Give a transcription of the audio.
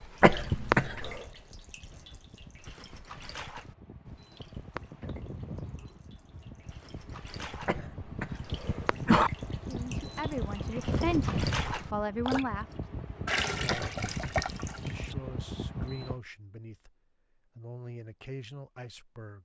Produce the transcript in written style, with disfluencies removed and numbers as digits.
appealing to everyone to defend him, while everyone laughed. A shoreless green ocean beneath, and only an occasional iceberg